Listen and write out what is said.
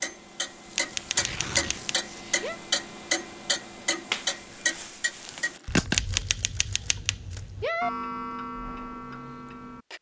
(no speech)